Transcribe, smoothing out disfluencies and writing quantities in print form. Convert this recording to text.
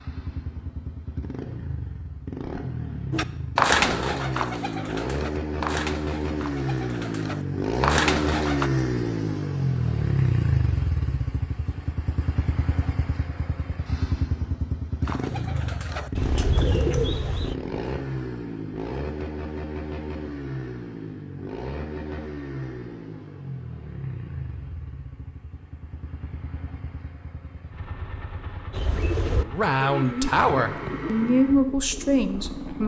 Round tower. Innumerable streams.